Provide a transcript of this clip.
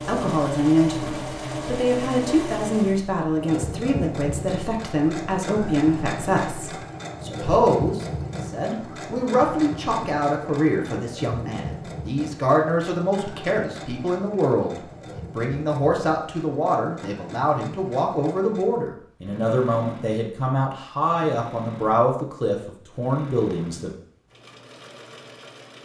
Alcohol is immune to them, but they have had a 2,000 years battle against 3 liquids that affect them as opium affects us. Suppose, he said, we roughly chalk out a career for this young man. These gardeners are the most careless people in the world. In bringing the horse out to the water, they've allowed him to walk over the border. In another moment, they had come out high up on the brow of the cliff of torn buildings that